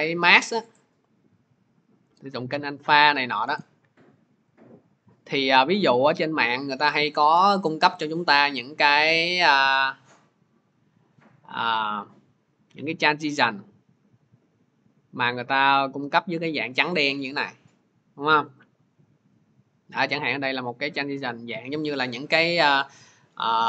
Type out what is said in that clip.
cái mask á, sử dụng kênh alpha này nọ đó, thì ví dụ ở trên mạng người ta hay có cung cấp cho chúng ta những cái transition mà người ta cung cấp với cái dạng trắng đen như thế này, đúng không? Chẳng hạn ở đây là một cái transition dạng giống như là những cái